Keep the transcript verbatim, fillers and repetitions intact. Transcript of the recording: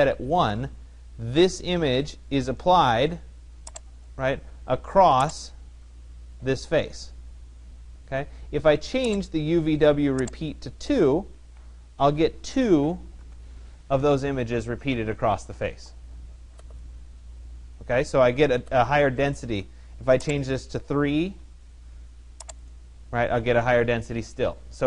at one, this image is applied, right, across this face. Okay? If I change the U V W repeat to two, I'll get two of those images repeated across the face. Okay? So I get a, a higher density. If I change this to three, right, I'll get a higher density still. So